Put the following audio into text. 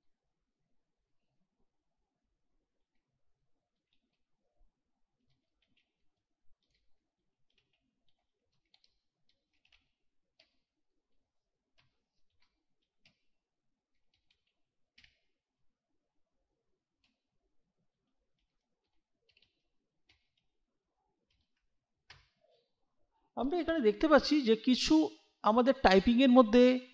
আমরা এখানে দেখতে পাচ্ছি যে কিছু আমাদের টাইপিং এর মধ্যে